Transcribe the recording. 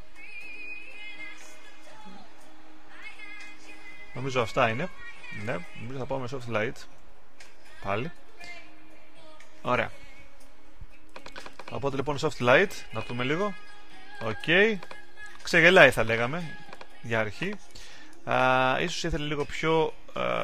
Νομίζω αυτά είναι. Ναι, νομίζω θα πάμε soft light πάλι. Ωραία. Οπότε λοιπόν soft light, να δούμε λίγο. Ok. Ξεγελάει θα λέγαμε για αρχή. Ίσως ήθελε λίγο πιο